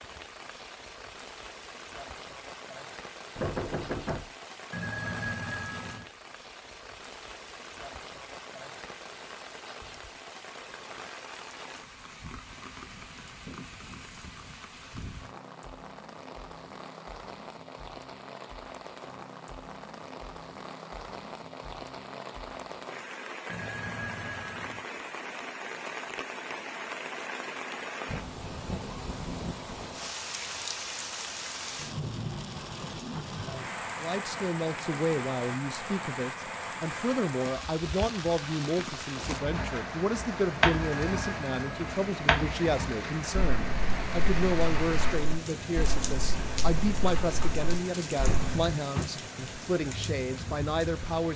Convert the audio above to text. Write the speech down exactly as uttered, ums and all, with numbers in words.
Life still melts away while you speak of it, and furthermore, I would not involve you Moltis in this adventure, for what is the good of getting an innocent man into troubles with which he has no concern? I could no longer restrain the tears at this. I beat my breast again and yet again with my hands, with flitting shades, by neither powers